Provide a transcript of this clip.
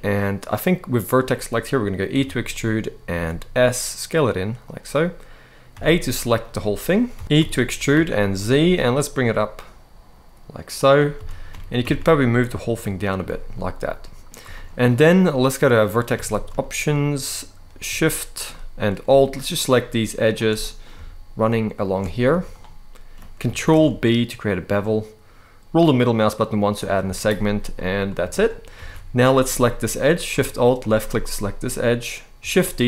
And I think with vertex select here, we're going to go E to extrude and S, scale it in like so. A to select the whole thing, E to extrude and Z, and let's bring it up like so. And you could probably move the whole thing down a bit like that. And then let's go to vertex select options, Shift and Alt. Let's just select these edges running along here. Control B to create a bevel. Roll the middle mouse button once to add in a segment, and that's it. Now let's select this edge, Shift Alt, left click to select this edge, Shift D